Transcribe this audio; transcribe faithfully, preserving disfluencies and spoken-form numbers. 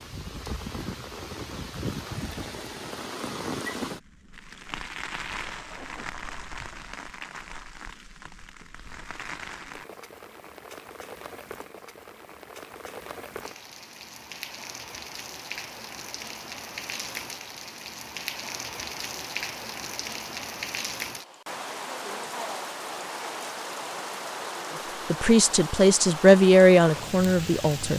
The priest had placed his breviary on a corner of the altar.